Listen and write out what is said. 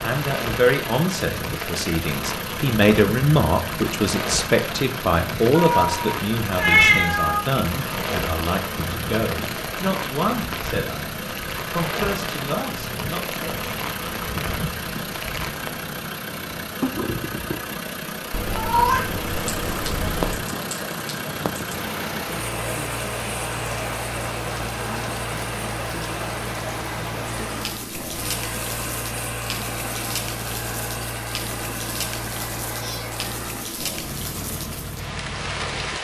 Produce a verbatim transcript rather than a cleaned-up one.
And at the very onset of the proceedings, he made a remark which was expected by all of us that knew how these things are done and are likely to go. Not one, said I, from first to last, not first.